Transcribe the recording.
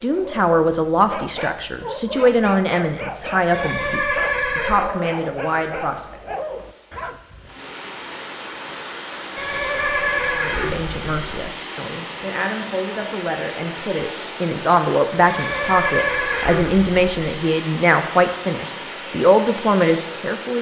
Doom Tower was a lofty structure, situated on an eminence high up in the peak. The top commanded a wide prospect of ancient Mercia. Then Adam folded up the letter and put it in its envelope back in his pocket, as an intimation that he had now quite finished. The old diplomatist carefully